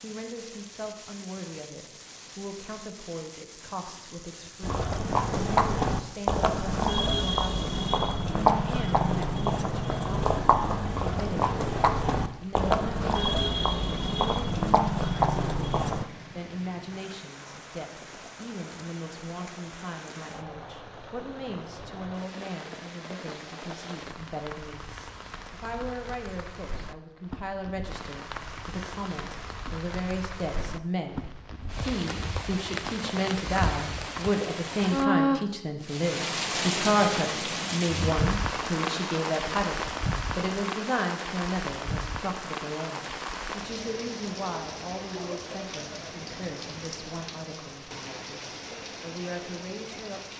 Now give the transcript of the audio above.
He renders himself unworthy of it, who will counterpoise its cost with its fruit, and who will stand up directly around it, and that he has forgotten, omitted, and there are things more continually doomed to existence than imaginations of death, even in the most wanton time of my age. What remains to an old man are the vigors of his youth and better days? If I were a writer of books I would compile a register for the tumult of the various deaths of men. He who should teach men to die would at the same time teach them to live. Hipparchus made one to which he gave that title, but it was designed for another and less profitable end, which is the reason why all the world's sentiment is concurred in this one article of the narrative, that we are to raise her up